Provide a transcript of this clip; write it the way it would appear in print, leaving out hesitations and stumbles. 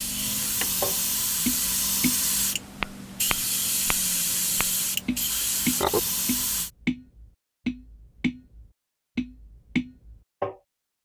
(no speech)